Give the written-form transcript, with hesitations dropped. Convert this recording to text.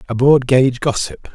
Aboard Gauge Gossip.